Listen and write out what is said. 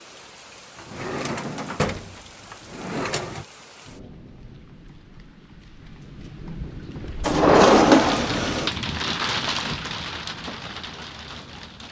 (no speech)